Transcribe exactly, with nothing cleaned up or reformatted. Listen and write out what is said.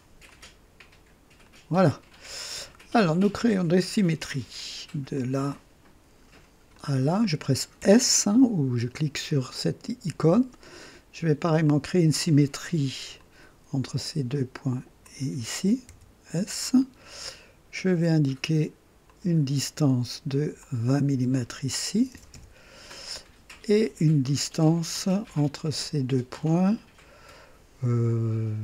Voilà. Alors, nous créons des symétries de là à là. Je presse S, hein, ou je clique sur cette icône. Je vais pareillement créer une symétrie entre ces deux points et ici, S. Je vais indiquer une distance de vingt millimètres ici et une distance entre ces deux points euh,